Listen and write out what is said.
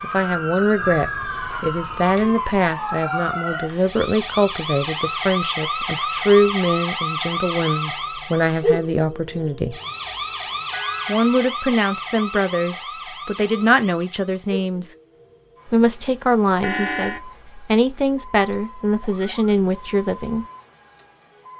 If I have one regret, it is that in the past I have not more deliberately cultivated the friendship of true men and gentle women when I have had the opportunity. One would have pronounced them brothers, but they did not know each other's names. "We must take our line," he said. "Anything's better than the position in which you're living."